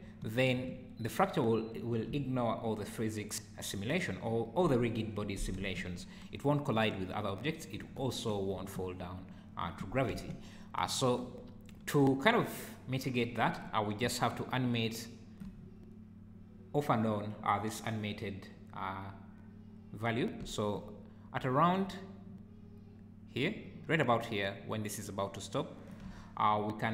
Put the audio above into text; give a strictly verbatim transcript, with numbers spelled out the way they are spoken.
then the fracture will, will ignore all the physics simulation or all the rigid body simulations. It won't collide with other objects. It also won't fall down uh, to gravity. Uh, so to kind of mitigate that, uh, we just have to animate off and on uh, this animated uh, value. So at around here, right about here, when this is about to stop, uh, we can